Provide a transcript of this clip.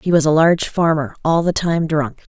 He was a large farmer, all the time drunk.